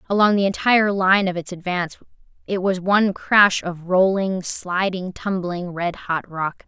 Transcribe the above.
Along the entire line of its advance, it was one crash of rolling, sliding, tumbling, red-hot rock.